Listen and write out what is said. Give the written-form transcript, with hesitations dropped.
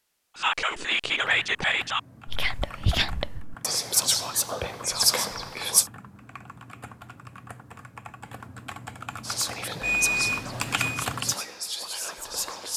The configurated page. You can do.